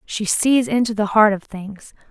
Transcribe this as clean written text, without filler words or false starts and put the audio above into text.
She sees into the heart of things,